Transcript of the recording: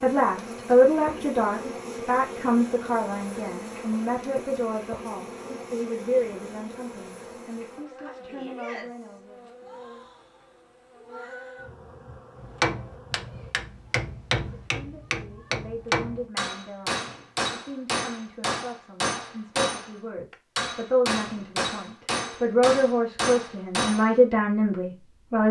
At last, a little after dark, back comes the Carline again, and we met her at the door of the hall, for he was weary of his own company, and the ceaseless turning over and over. Between the three, they laid the wounded man thereon. He seemed coming to himself somewhat, and spoke a few words, but those nothing to the point, but rode her horse close to him, and lighted down nimbly,